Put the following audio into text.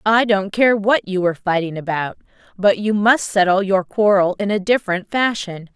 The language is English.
I don't care what you were fighting about, but you must settle your quarrel in a different fashion.